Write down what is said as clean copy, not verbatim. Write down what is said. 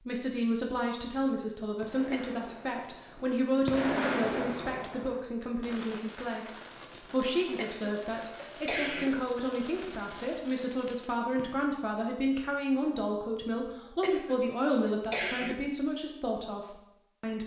Mr. Deane was obliged to tell Mrs Tulliver something to that effect when he rode over to the hill to inspect the books in company with Mrs Glegg; for she had observed that, if Guest & Co. would only think about it, Mr Tulliver's father and grandfather had been carrying on Dorlcote Mill long before the oil mill of that kind had been so much as thought of.